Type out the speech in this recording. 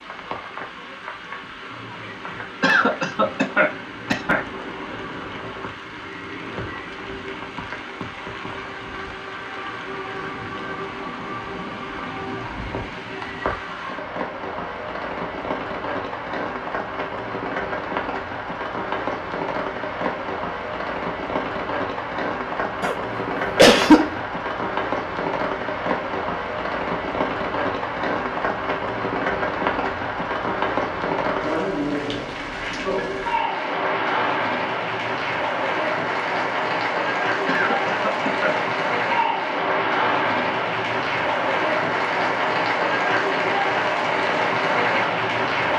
(no speech)